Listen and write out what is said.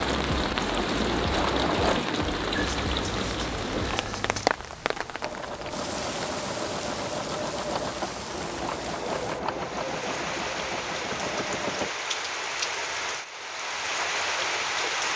(no speech)